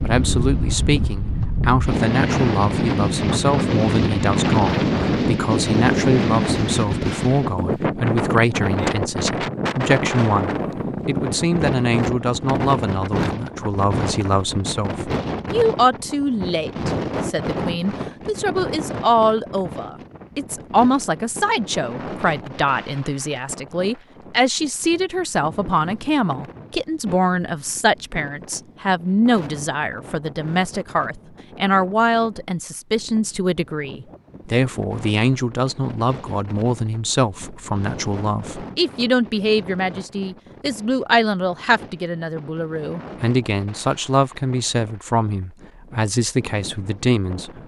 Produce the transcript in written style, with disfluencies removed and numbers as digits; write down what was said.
but absolutely speaking, out of the natural love he loves himself more than he does God, because he naturally loves himself before God and with greater intensity. Objection 1. It would seem that an angel does not love another with natural love as he loves himself. You are too late, said the Queen. The trouble is all over. It's almost like a sideshow, cried Dot enthusiastically, as she seated herself upon a camel. Kittens born of such parents have no desire for the domestic hearth, and are wild and suspicious to a degree. Therefore, the angel does not love God more than himself from natural love. If you don't behave, Your Majesty, this blue island will have to get another Boolaroo. And again, such love can be severed from him, as is the case with the demons,